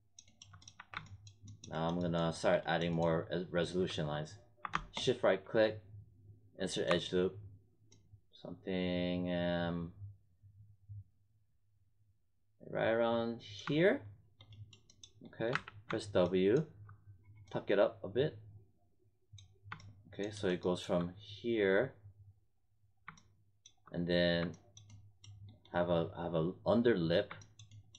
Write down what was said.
Now I'm gonna start adding more resolution lines. Shift right click, insert edge loop, something right around here. Okay, press W, tuck it up a bit. Okay, so it goes from here, and then have a under lip